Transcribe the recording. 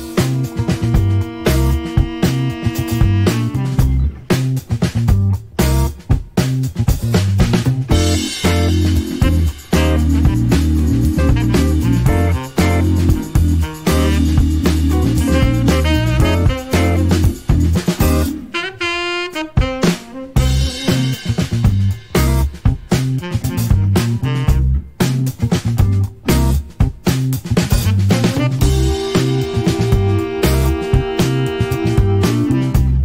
(no speech)